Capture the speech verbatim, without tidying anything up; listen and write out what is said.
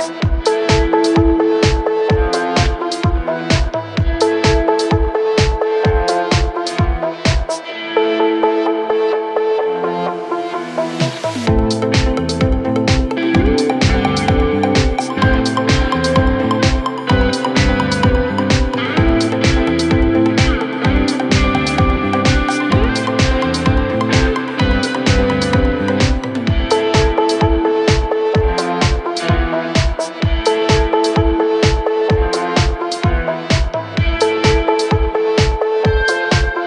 (no speech)